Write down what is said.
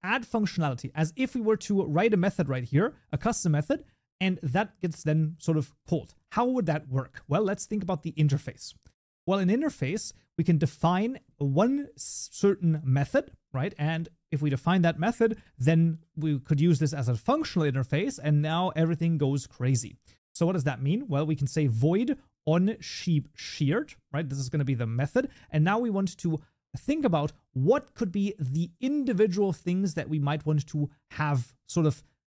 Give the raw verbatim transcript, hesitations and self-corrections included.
add functionality, as if we were to write a method right here, a custom method, and that gets then sort of called. How would that work? Well, let's think about the interface. Well, in interface, we can define one certain method, right? And if we define that method, then we could use this as a functional interface, and now everything goes crazy. So what does that mean? Well, we can say void on sheep sheared, right? This is going to be the method. And now we want to think about what could be the individual things that we might want to have sort of